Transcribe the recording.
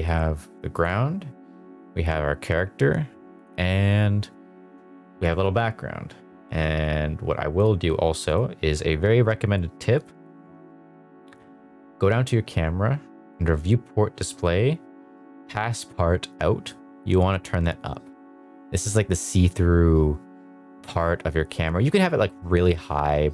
We have the ground, we have our character, and we have a little background. And what I will do also is a very recommended tip. Go down to your camera, under viewport display, pass part out. You want to turn that up. This is like the see-through part of your camera. You can have it like really high,